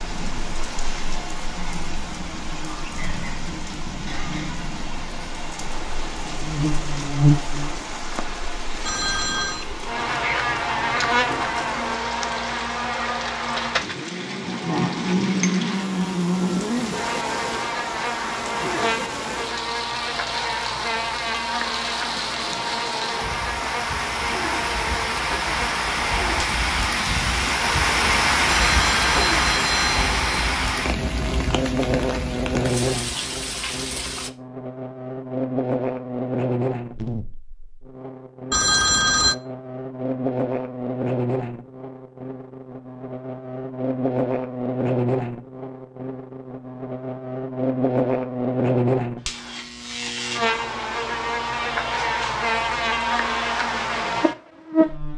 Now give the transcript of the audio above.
(no speech)